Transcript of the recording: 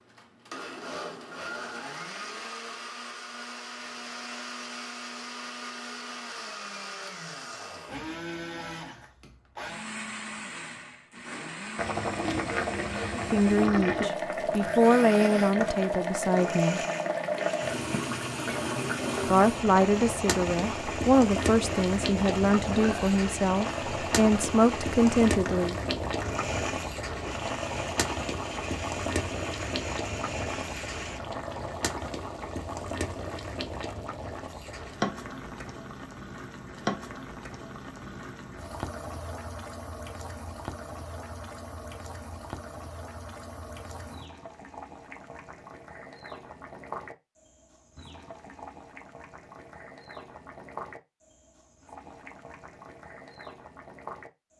Fingering each, before laying it on the table beside me. Garth lighted a cigarette, one of the first things he had learned to do for himself, and smoked contentedly.